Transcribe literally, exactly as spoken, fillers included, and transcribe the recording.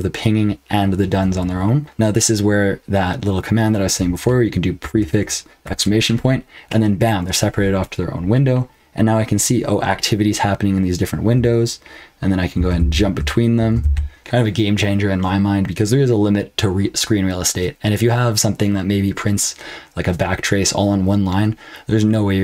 the pinging and the duns on their own. Now this is where that little command that I was saying before, you can do prefix exclamation point, and then bam, they're separated off to their own window. And now I can see, oh, activities happening in these different windows. And then I can go ahead and jump between them. Kind of a game changer in my mind, because there is a limit to re screen real estate. And if you have something that maybe prints like a backtrace all on one line, there's no way you're